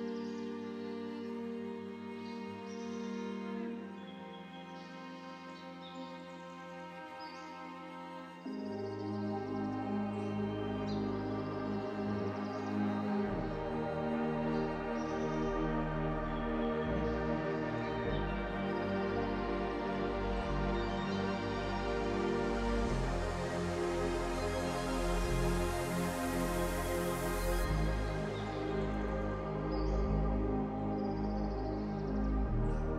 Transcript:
(no speech)